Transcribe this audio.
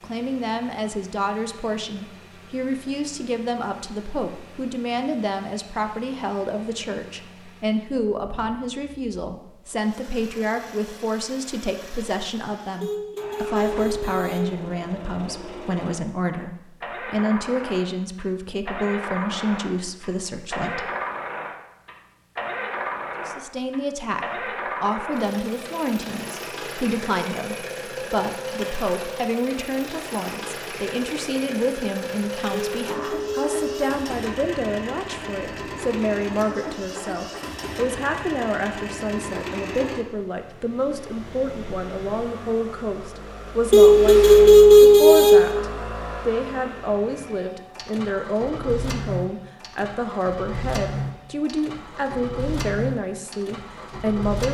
claiming them as his daughter's portion. He refused to give them up to the Pope, who demanded them as property held of the Church, and who, upon his refusal, sent the Patriarch with forces to take possession of them. A 5-horsepower engine ran the pumps when it was in order, and on 2 occasions proved capable of furnishing juice for the searchlight. To sustain the attack, offered them to the Florentines, who declined them. But the Pope, having returned to Florence, they interceded with him in the Count's behalf. "I'll sit down by the window and watch for it," said Mary Margaret to herself. It was half an hour after sunset, and the Big Dipper light, the most important one along the whole coast, was not lighted. Before that, they had always lived in their own cozy home at the harbor head. She would do everything very nicely, and Mother